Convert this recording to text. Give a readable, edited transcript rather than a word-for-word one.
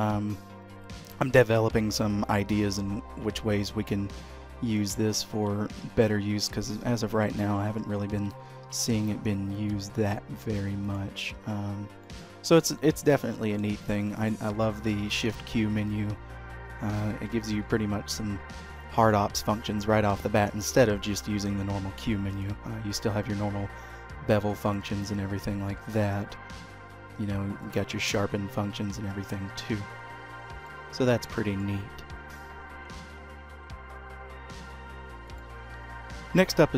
I'm developing some ideas in which ways we can use this for better use, because as of right now I haven't really been seeing it been used that very much. So it's definitely a neat thing. I love the Shift Q menu. It gives you pretty much some hard ops functions right off the bat instead of just using the normal Q menu. You still have your normal bevel functions and everything like that. You know, you got your sharpen functions and everything too. So that's pretty neat. Next up